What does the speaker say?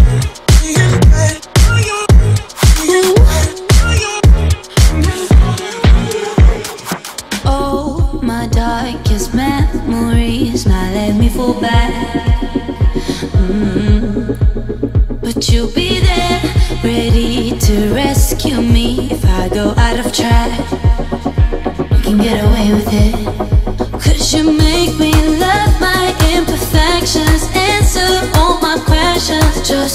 Darkest memories now let me fall back. But you'll be there, ready to rescue me if I go out of track. You can get away with it, 'cause you make me love my imperfections, answer all my questions. Just